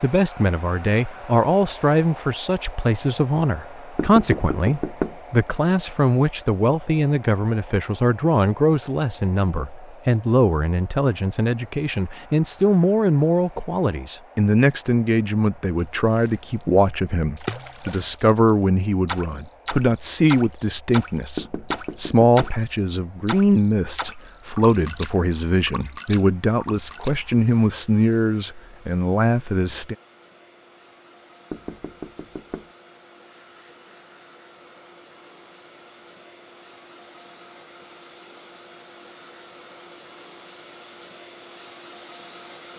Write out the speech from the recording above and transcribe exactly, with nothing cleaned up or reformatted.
The best men of our day are all striving for such places of honor. Consequently, the class from which the wealthy and the government officials are drawn grows less in number, and lower in intelligence and education, and still more in moral qualities. In the next engagement they would try to keep watch of him, to discover when he would run. Could not see with distinctness. Small patches of green mist floated before his vision. They would doubtless question him with sneers and laugh at his st-